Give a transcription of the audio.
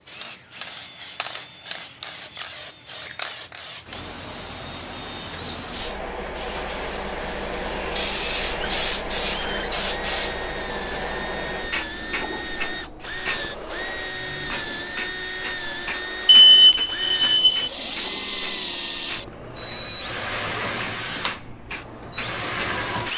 (no speech)